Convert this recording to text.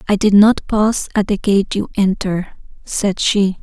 "I did not pause at the gate you enter," said she.